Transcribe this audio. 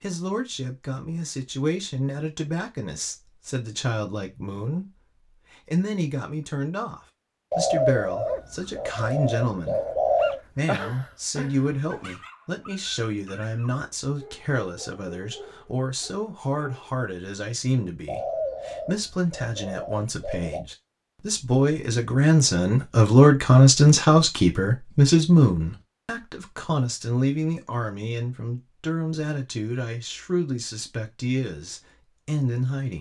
"His lordship got me a situation at a tobacconist's," said the childlike Moon, "and then he got me turned off. Mr. Beryl, such a kind gentleman, Ma'am said you would help me. Let me show you that I am not so careless of others or so hard-hearted as I seem to be. Miss Plantagenet wants a page. This boy is a grandson of Lord Coniston's housekeeper, Mrs. Moon. The act of Coniston leaving the army, and from Durham's attitude I shrewdly suspect he is, and in hiding.